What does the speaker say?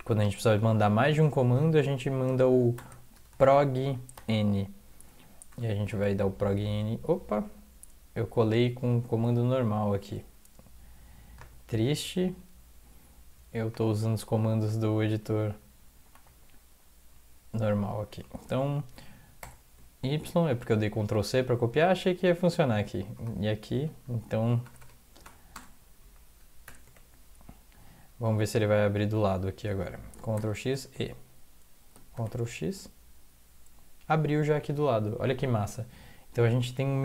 Quando a gente precisa mandar mais de um comando, a gente manda o prog n. E a gente vai dar o prog n. Opa! Eu colei com o comando normal aqui. Triste. Eu estou usando os comandos do editor normal aqui. Então, Y é porque eu dei Ctrl C para copiar, achei que ia funcionar aqui. E aqui, então... Vamos ver se ele vai abrir do lado aqui agora. Ctrl X e Ctrl X. Abriu já aqui do lado. Olha que massa. Então a gente tem